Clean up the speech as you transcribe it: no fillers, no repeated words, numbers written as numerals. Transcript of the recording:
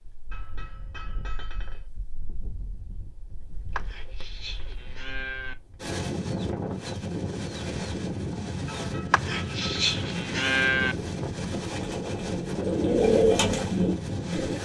(no speech)